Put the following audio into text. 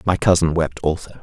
My cousin wept also.